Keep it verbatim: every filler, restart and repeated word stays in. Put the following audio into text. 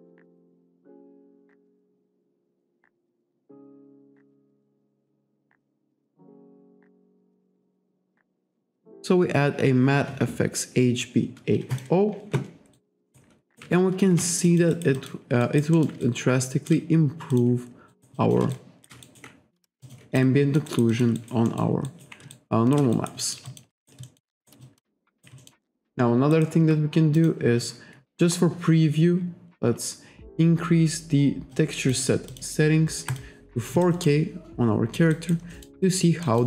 So we add a matte effects H B A O, and we can see that it uh, it will drastically improve our ambient occlusion on our uh, normal maps. Now another thing that we can do is, just for preview, let's increase the texture set settings to four K on our character to see how